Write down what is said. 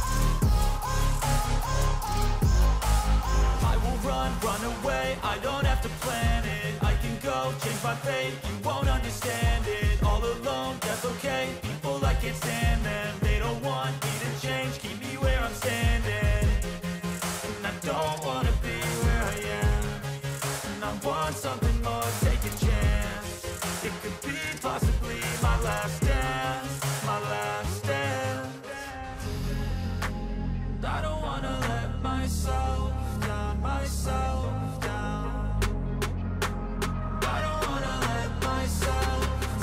I will run away, I don't have to plan it. I can go, change my fate, you won't understand it. All alone, that's okay, people I can't stand them. They don't want me to change, keep me where I'm standing. And I don't wanna be where I am, and I want something more, take a chance. It could be possibly my last dance, my last dance. And I don't wanna let myself down, myself down.